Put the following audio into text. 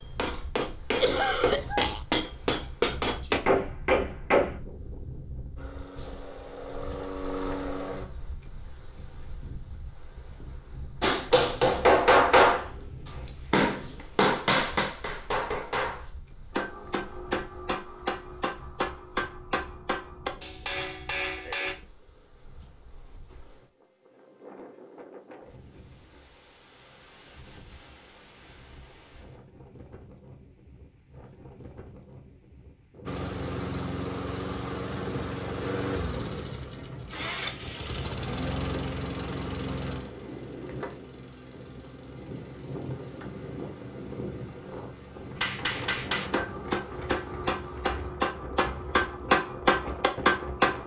(no speech)